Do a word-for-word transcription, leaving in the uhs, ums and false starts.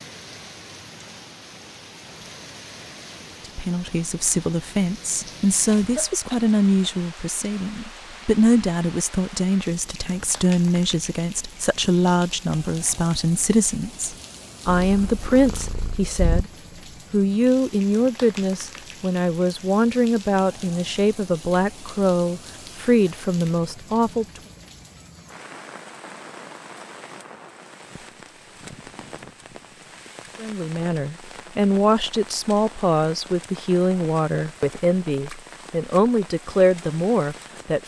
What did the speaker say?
penalties of civil offence, and so this was quite an unusual proceeding. But no doubt it was thought dangerous to take stern measures against such a large number of Spartan citizens. "I am the prince," he said, "who you, in your goodness, when I was wandering about in the shape of a black crow, freed from the most awful torture." friendly manner, and washed its small paws with the healing water with envy, and only declared the more that